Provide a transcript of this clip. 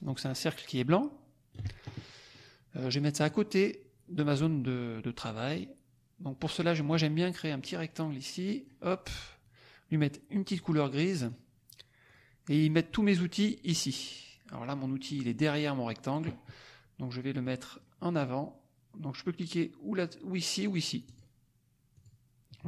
Donc c'est un cercle qui est blanc. Je vais mettre ça à côté de ma zone de travail. Donc pour cela, moi j'aime bien créer un petit rectangle ici, hop, lui mettre une petite couleur grise, et y mettre tous mes outils ici. Alors là, mon outil, il est derrière mon rectangle, donc je vais le mettre en avant. Donc je peux cliquer ou ici ou ici.